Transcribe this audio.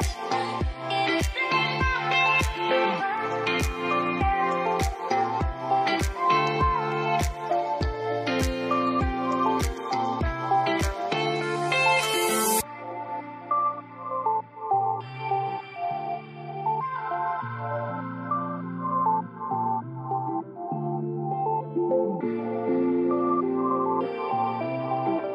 (no speech)